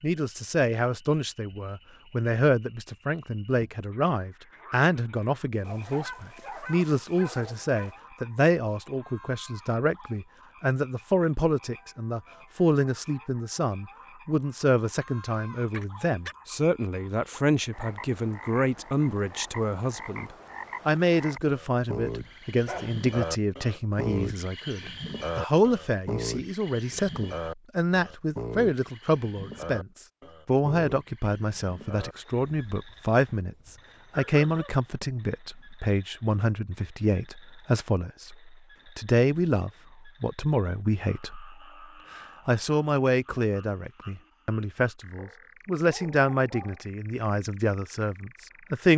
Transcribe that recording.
Needless to say how astonished they were when they heard that Mr. Franklin Blake had arrived and had gone off again on horseback. Needless also to say that they asked awkward questions directly, and that the foreign politics and the falling asleep in the sun wouldn't serve a second time over with them. Certainly that friendship had given great umbrage to her husband. I made as good a fight of it against the indignity of taking my ease as I could. The whole affair, you see, is already settled, and that with very little trouble or expense. For while I had occupied myself with that extraordinary book 5 minutes, I came on a comforting bit, page 158, as follows. Today we love what tomorrow we hate. I saw my way clear directly. Emily Festival's was letting down my dignity in the eyes of the other servants, a thing